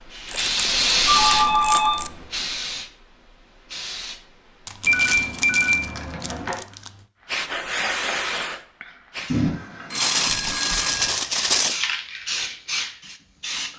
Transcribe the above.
(no speech)